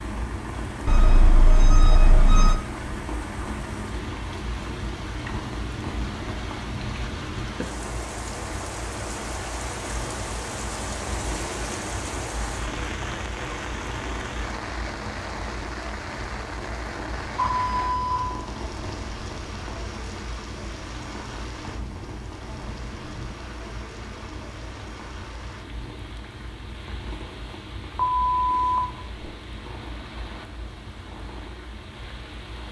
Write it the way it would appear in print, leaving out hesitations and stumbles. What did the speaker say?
(no speech)